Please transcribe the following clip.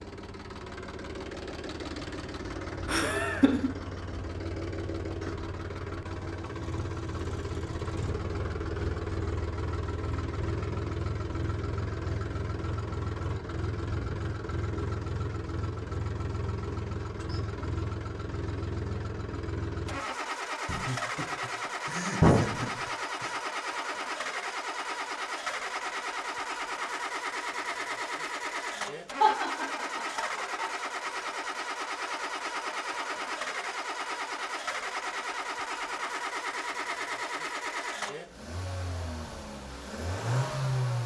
(no speech)